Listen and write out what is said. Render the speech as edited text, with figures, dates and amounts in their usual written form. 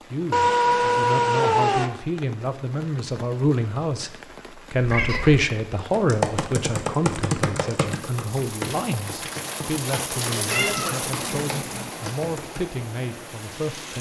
You do not know how the Ophelium love the memories of our ruling house, cannot appreciate the horror with which I contemplate such unholy lines. Be left to me, I have chosen a more fitting mate for the first